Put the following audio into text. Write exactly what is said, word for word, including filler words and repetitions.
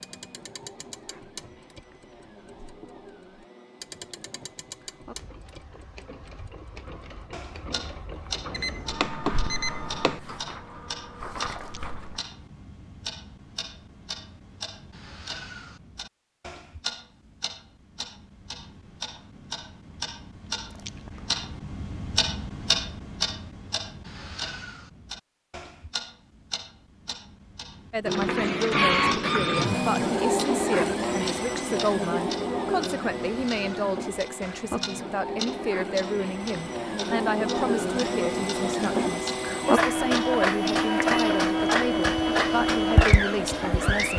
That my friend Bruno is peculiar, but he is sincere and as rich as a gold mine. Consequently, he may indulge his eccentricities without any fear of their ruining him, and I have promised to adhere to his instructions. It's the same boy who had been tied under the table, but who had been released for his lesson.